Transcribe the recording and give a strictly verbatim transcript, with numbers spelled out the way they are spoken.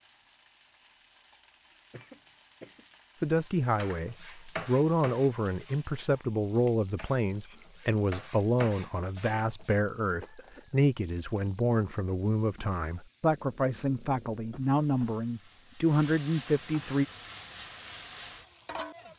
The dusty highway rode on over an imperceptible roll of the plains, and was alone on a vast bare earth, naked as when born from the womb of time. Sacrificing faculty now numbering two hundred fifty-three.